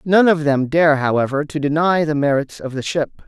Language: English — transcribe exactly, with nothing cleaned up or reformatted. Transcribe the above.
None of them dare, however, to deny the merits of the ship.